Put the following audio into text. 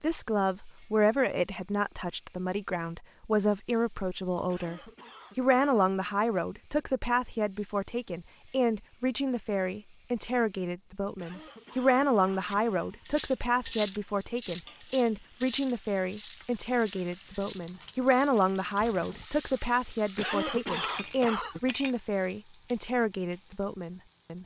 This glove, wherever it had not touched the muddy ground, was of irreproachable odor. He ran along the high road, took the path he had before taken, and, reaching the ferry, interrogated the boatman.